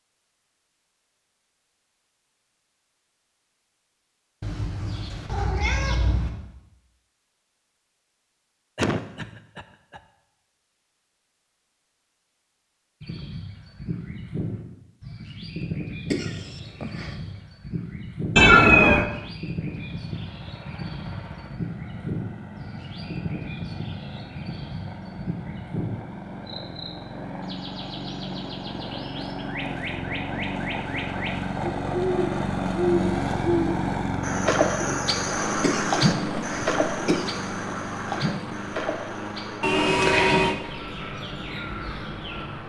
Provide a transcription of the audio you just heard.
(no speech)